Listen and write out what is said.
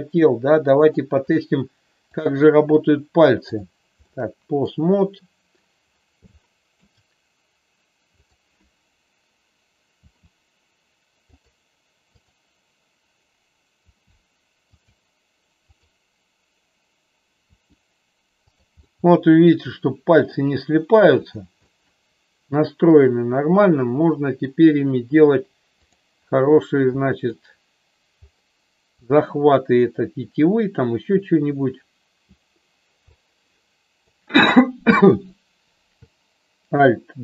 хотел, да, давайте потестим, как же работают пальцы. Так, POS-мод. Вот вы видите, что пальцы не слипаются. Настроены нормально. Можно теперь ими делать хорошие, значит, захваты, это тетивы, там еще что-нибудь. Alt